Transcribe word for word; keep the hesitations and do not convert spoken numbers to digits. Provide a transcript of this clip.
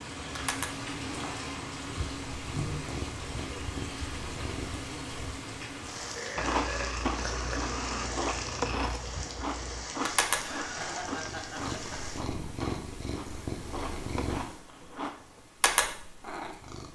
(no speech)